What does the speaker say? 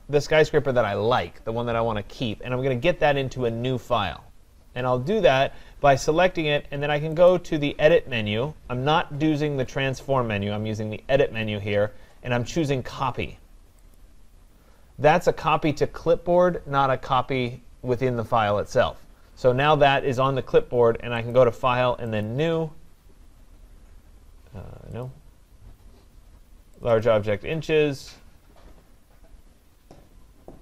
the skyscraper that I like, the one that I want to keep, and I'm going to get that into a new file. And I'll do that by selecting it, and then I can go to the Edit menu. I'm not using the Transform menu. I'm using the Edit menu here, and I'm choosing Copy. That's a copy to clipboard, not a copy within the file itself. So now that is on the clipboard, and I can go to File and then New. No. Large object inches.